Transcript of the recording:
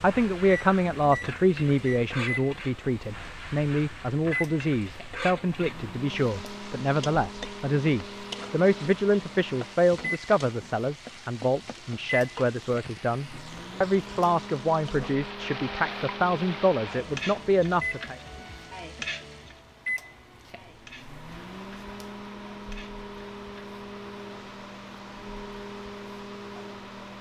I think that we are coming at last to treat inebriation as it ought to be treated, namely as an awful disease, self-inflicted to be sure, but nevertheless a disease. The most vigilant officials fail to discover the cellars and vaults and sheds where this work is done. Every flask of wine produced should be taxed $1,000. It would not be enough to pay.